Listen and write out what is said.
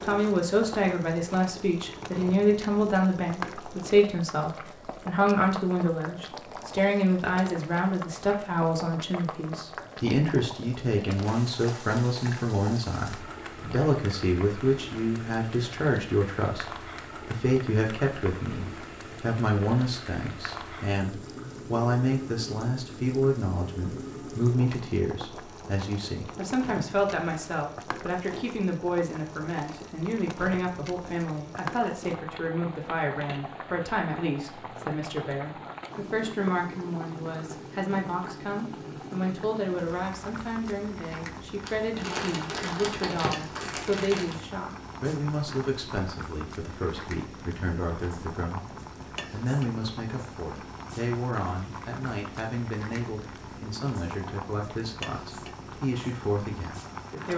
Tommy was so staggered by this last speech that he nearly tumbled down the bank, but saved himself, and hung onto the window ledge, staring in with eyes as round as the stuffed owls on the chimney-piece. The interest you take in one so friendless and forlorn as I, the delicacy with which you have discharged your trust, the faith you have kept with me, have my warmest thanks, and, while I make this last feeble acknowledgment, move me to tears, as you see. I've sometimes felt that myself, but after keeping the boys in the ferment, and nearly burning up the whole family, I thought it safer to remove the firebrand, for a time at least, said Mr. Bear. The first remark in the morning was, "Has my box come?" And when told that it would arrive sometime during the day, she fretted to tea and wished her doll, so Daisy was shocked. "But we must live expensively for the first week," returned Arthur with a groan. "And then we must make up for it." Day wore on. At night, having been enabled in some measure to collect his thoughts, he issued forth again.